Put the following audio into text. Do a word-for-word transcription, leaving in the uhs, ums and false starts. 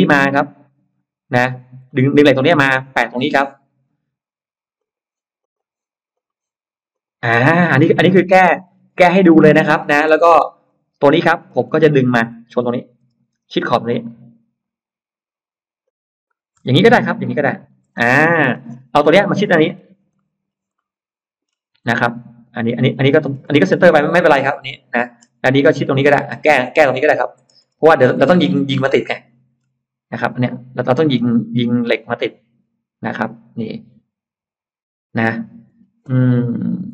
ที่มาครับนะดึงดึงเหล็กตรงนี้มาแปะตรงนี้ครับอ่าอันนี้อันนี้คือแก้แก้ให้ดูเลยนะครับนะแล้วก็ตัวนี้ครับผมก็จะดึงมาชนตรงนี้ชิดขอบนี้อย่างนี้ก็ได้ครับอย่างนี้ก็ได้อ่าเอาตัวเนี้ยมาชิดอันนี้นะครับอันนี้อันนี้อันนี้ก็อันนี้ก็เซนเตอร์ไปไม่เป็นไรครับอันนี้นะอันนี้ก็ชิดตรงนี้ก็ได้แก้แก้ตรงนี้ก็ได้ครับเพราะว่าเดี๋ยวเราต้องยิงยิงมาติดไงนะครับอันเนี้ยเราเราต้องยิงยิงเหล็กมาติดนะครับนี่นะอืม